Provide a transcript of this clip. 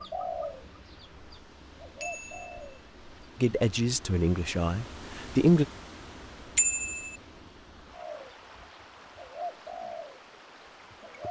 Get edges to an English eye. The English...